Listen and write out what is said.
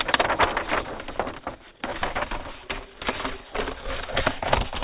(no speech)